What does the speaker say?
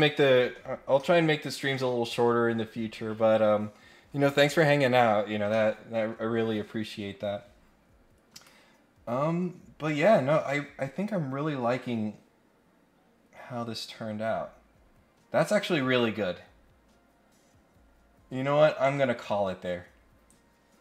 I'll try and make the streams a little shorter in the future, but you know, thanks for hanging out. You know, that I really appreciate that. But yeah, no, I think I'm really liking how this turned out. That's actually really good. You know what? I'm gonna call it there.